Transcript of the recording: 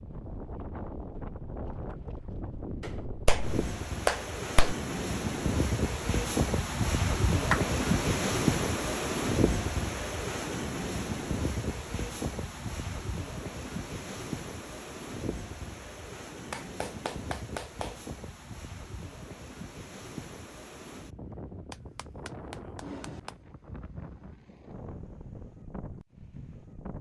(no speech)